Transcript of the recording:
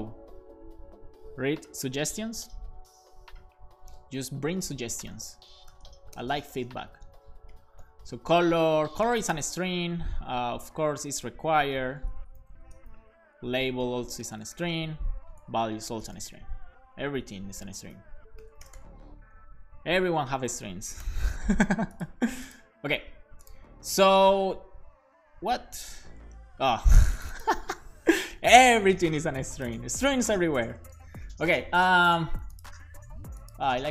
read suggestions. Just bring suggestions. I like feedback. So color is on a string, of course is required. Label also is on a string. Value is also on a string. Everything is on a string. Everyone have strings. Okay, so what? Oh, everything is on a string. Strings everywhere. Okay, I like